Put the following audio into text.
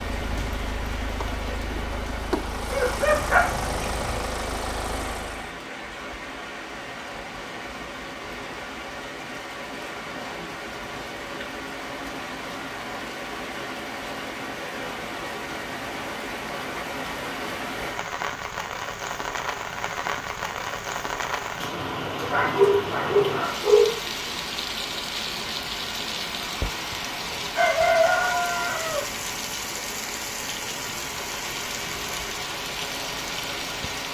(no speech)